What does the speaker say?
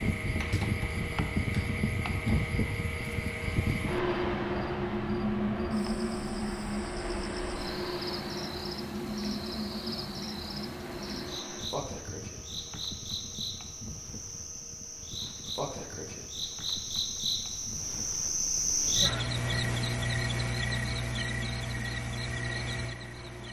Fuck that cricket. Fuck that cricket.